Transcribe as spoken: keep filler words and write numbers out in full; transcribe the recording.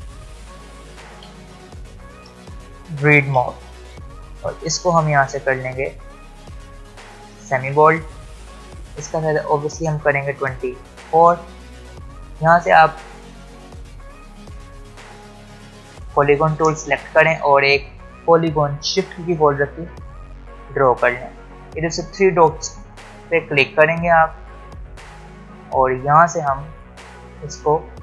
Read mode, और इसको हम यहाँ से कर लेंगे सेमी बोल्ड। इसका साइज ऑब्वियसली हम करेंगे ट्वेंटी फोर। यहाँ से आप पॉलीगॉन टूल सेलेक्ट करें और एक पॉलीगॉन शिफ्ट की होल्ड रखें, ड्रॉ कर लें। इधर से थ्री डॉट्स पे क्लिक करेंगे आप और यहाँ से हम इसको